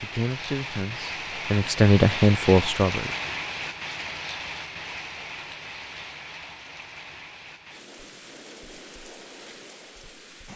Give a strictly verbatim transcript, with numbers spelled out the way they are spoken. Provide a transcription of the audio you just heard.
He came up to the fence and extended a handful of strawberries.